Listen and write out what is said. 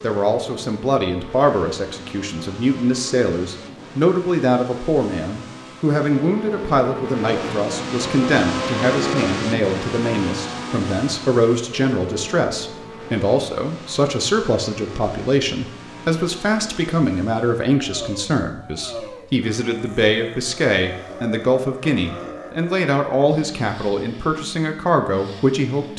There were also some bloody and barbarous executions of mutinous sailors, notably that of a poor man, who having wounded a pilot with a knife thrust, was condemned to have his hand nailed to the mainmast. From thence arose general distress, and also such a surplusage of population as was fast becoming a matter of anxious concern. He visited the Bay of Biscay and the Gulf of Guinea, and laid out all his capital in purchasing a cargo which he hoped